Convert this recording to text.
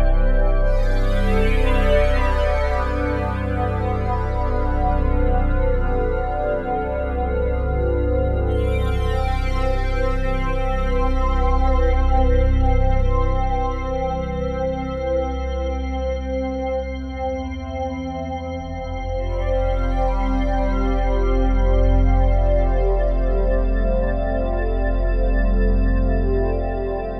(no speech)